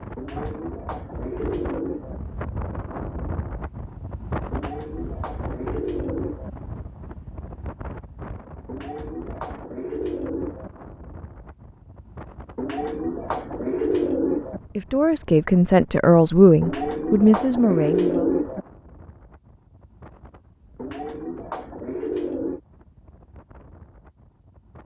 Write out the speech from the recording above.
If Doris gave consent to Earl's wooing, would Mrs. Moray be welcome?